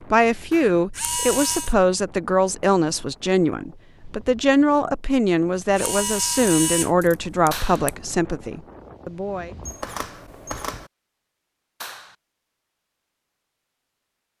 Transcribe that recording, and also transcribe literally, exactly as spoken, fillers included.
By a few, it was supposed that the girl's illness was genuine, but the general opinion was that it was assumed in order to draw public sympathy. The boy